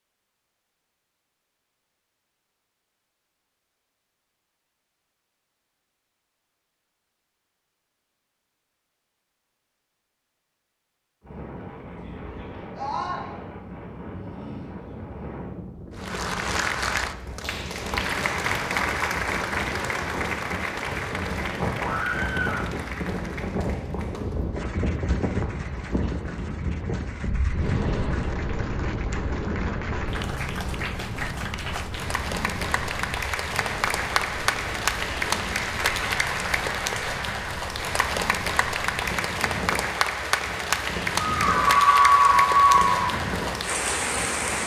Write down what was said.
(no speech)